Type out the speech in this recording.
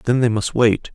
then they must wait.